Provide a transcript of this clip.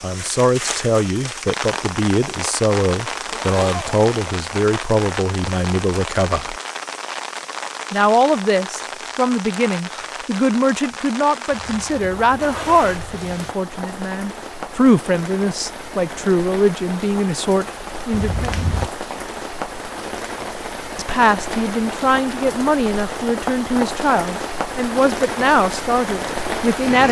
I'm sorry to tell you that Dr. Beard is so ill that I am told it is very probable he may never recover. Now all of this, from the beginning, the good merchant could not but consider rather hard for the unfortunate man. True friendliness, like true religion, being in a sort independent. Past he had been trying to get money enough to return to his child, and was but now started with inadequate